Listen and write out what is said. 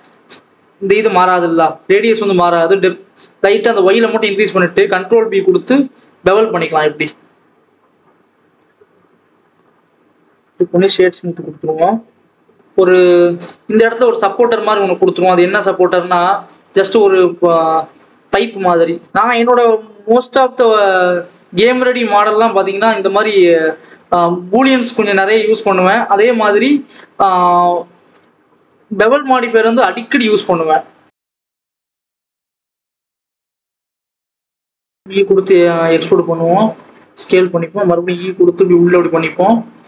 இந்த இது மாறாதுல்ல, ரேடியஸ் வந்து மாறாது. லைட்டாக அந்த ஒயில மட்டும் இன்க்ரீஸ் பண்ணிட்டு கண்ட்ரோல் பி கொடுத்து டெவலப் பண்ணிக்கலாம். இப்படி பண்ணி ஷேட்ஸ் மட்டும் கொடுத்துருவோம். ஒரு இந்த இடத்துல ஒரு சப்போர்ட்டர் மாதிரி ஒன்று கொடுத்துருவோம். அது என்ன சப்போர்ட்டர்னா ஜஸ்ட் ஒரு பைப் மாதிரி. நான் என்னோட most of the game ready மாடல்லாம் பார்த்தீங்கன்னா இந்த மாதிரி பூலியன்ஸ் கொஞ்சம் நிறைய யூஸ் பண்ணுவேன். அதே மாதிரி பெவல் மாடிஃபையர் வந்து அடிக்கடி யூஸ் பண்ணுவேன். இ கொடுத்து எக்ஸ்ட்ரூட் பண்ணுவோம், ஸ்கேல் பண்ணிப்போம், மறுபடியும் இ கொடுத்து இப்படி உள்ள அப்படி பண்ணிப்போம்.